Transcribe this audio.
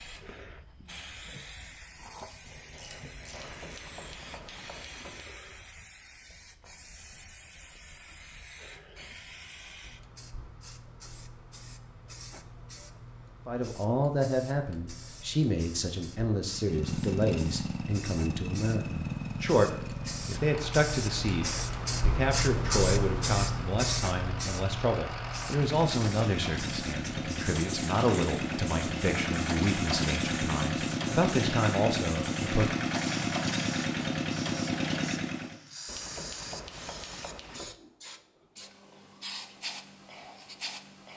In spite of all that had happened, she made such an endless series of delays in coming to America. Short, if they had stuck to the siege, the capture of Troy would have cost them less time and less trouble. There is also another circumstance that contributes not a little to my conviction of the weakness of ancient times. About this time also,